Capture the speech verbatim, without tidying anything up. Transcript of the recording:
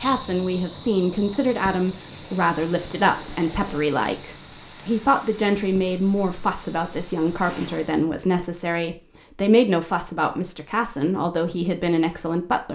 Casson, we have seen, considered Adam rather lifted up and peppery-like. He thought the gentry made more fuss about this young carpenter than was necessary. They made no fuss about Mister Casson, although he had been an excellent butler.